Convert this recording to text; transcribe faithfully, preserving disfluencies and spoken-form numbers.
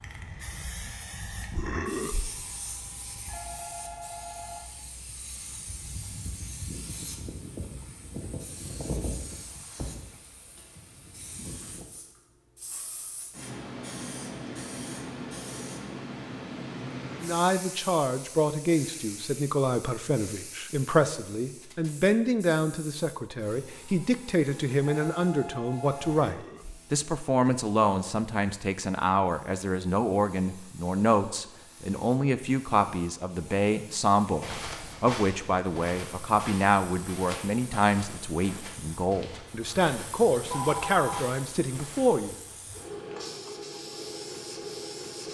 I the charge brought against you, said Nikolai Parfenovitch, impressively, and bending down to the secretary, he dictated to him in an undertone what to write. This performance alone sometimes takes an hour, as there is no organ nor notes, and only a few copies of the Bay Psalmbook, of which, by the way, a copy now would be worth many times its weight in gold. Understand, of course, in what character I am sitting before you.